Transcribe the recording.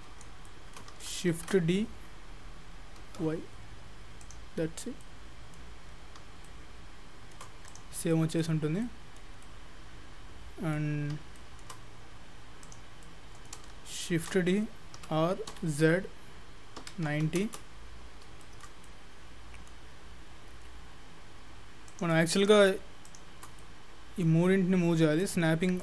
Shift D Y. That's it. Save వచ్చేసి ఉంటుంది. And Shift D or Z 90. మనం యాక్చువల్గా ఈ మూడింటిని మూవ్ చేయాలి. స్నాపింగ్